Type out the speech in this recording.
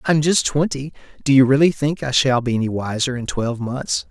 I'm just 20. Do you really think I shall be any wiser in 12 months?